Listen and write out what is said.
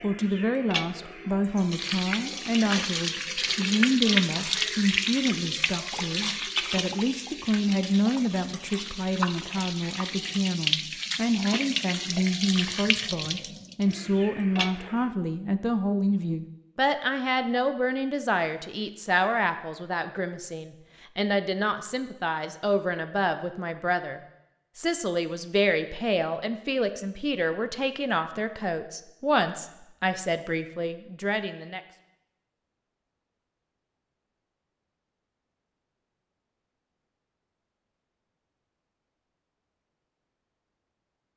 or to the very last, both on the trial and afterwards, Jean de la Motte impudently stuck to that at least the Queen had known about the trick played on the Cardinal at the Trianon, and had in fact been hidden close by, and saw and laughed heartily at the whole interview. But I had no burning desire to eat sour apples without grimacing, and I did not sympathize over and above with my brother. Cicely was very pale, and Felix and Peter were taking off their coats. "Once," I said briefly, dreading the next.